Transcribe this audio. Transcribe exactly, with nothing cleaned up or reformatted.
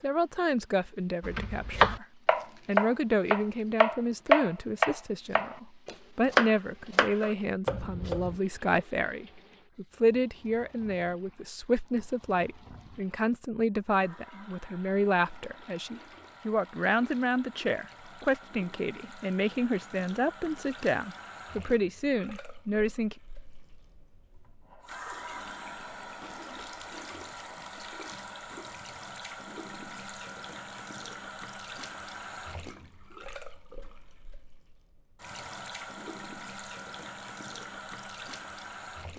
Several times Guth endeavored to capture her, and Rokudo even came down from his throne to assist his general. But never could they lay hands upon the lovely Sky Fairy, who flitted here and there with the swiftness of light, and constantly defied them with her merry laughter as she... She walked round and round the chair, questioning Katy, and making her stand up and sit down. But pretty soon, noticing...